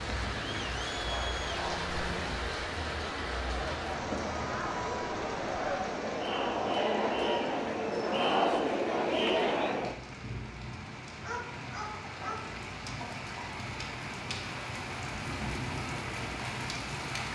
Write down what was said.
(no speech)